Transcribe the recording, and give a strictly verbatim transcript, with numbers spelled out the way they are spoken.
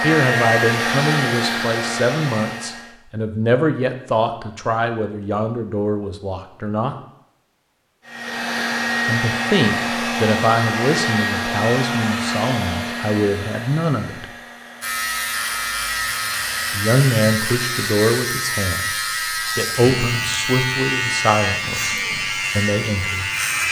Here have I been coming to this place seven months, and have never yet thought to try whether yonder door was locked or not. And to think that if I had listened to the talisman of Solomon, I would have had none of it. The young man pushed the door with his hand. It opened swiftly and silently, and they entered.